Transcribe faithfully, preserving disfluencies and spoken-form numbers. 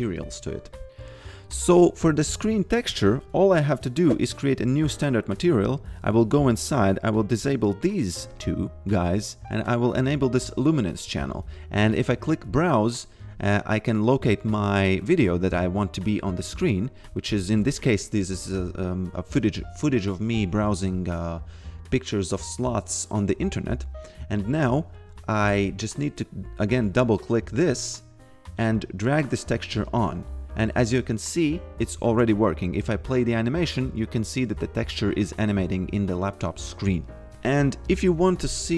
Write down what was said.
materials to it. So for the screen texture, all I have to do is create a new standard material. I will go inside, I will disable these two guys, and I will enable this luminance channel. And if I click browse, uh, I can locate my video that I want to be on the screen, which is, in this case, this is a, um, a footage, footage of me browsing uh, pictures of slots on the internet. And now I just need to, again, double click this and drag this texture on. And as you can see, it's already working. If I play the animation, you can see that the texture is animating in the laptop screen. And if you want to see